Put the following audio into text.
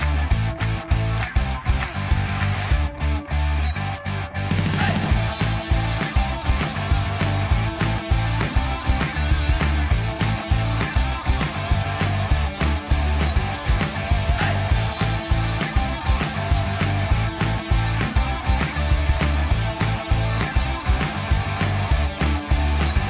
(no speech)